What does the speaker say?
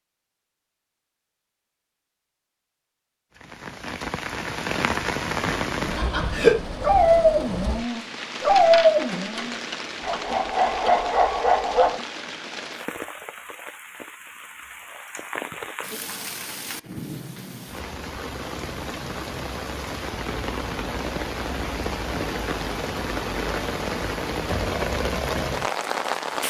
(no speech)